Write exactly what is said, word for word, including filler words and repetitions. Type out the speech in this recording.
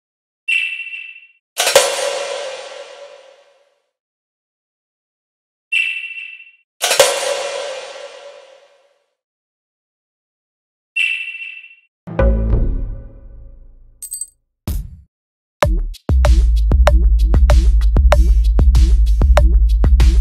(no speech)